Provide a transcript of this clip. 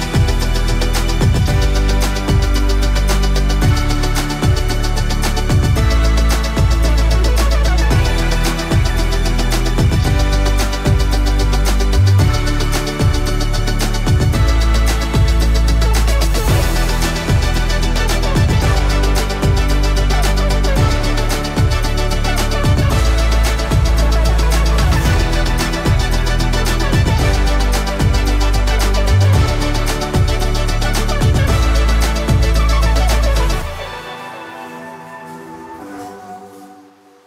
(no speech)